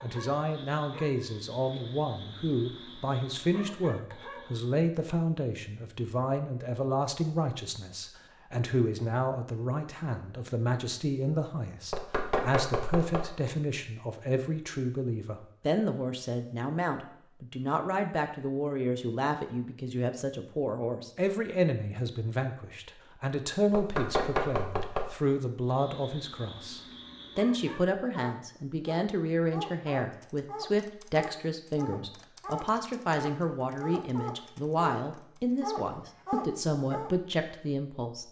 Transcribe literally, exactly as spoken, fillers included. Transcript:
and his eye now gazes on one who, by his finished work, has laid the foundation of divine and everlasting righteousness, and who is now at the right hand of the Majesty in the highest, as the perfect definition of every true believer. Then the horse said, "Now mount, but do not ride back to the warriors who laugh at you because you have such a poor horse." Every enemy has been vanquished, and eternal peace proclaimed through the blood of his cross. Then she put up her hands and began to rearrange her hair with swift, dexterous fingers, apostrophizing her watery image, the while, in this wise, looked it somewhat, but checked the impulse.